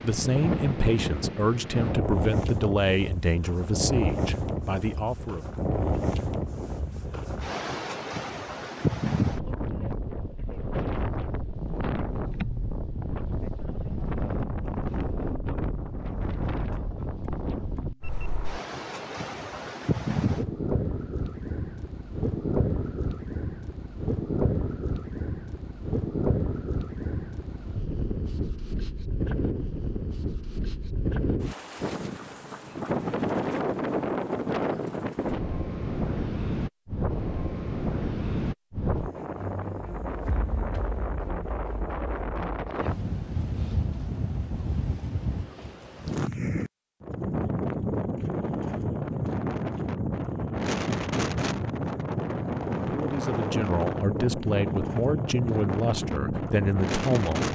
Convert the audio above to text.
The same impatience urged him to prevent the delay and danger of a siege by the offer of of the general are displayed with more genuine luster than in the tumult